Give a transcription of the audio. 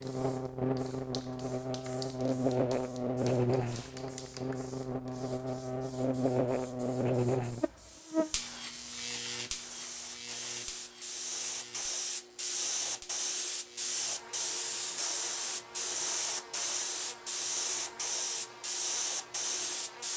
(no speech)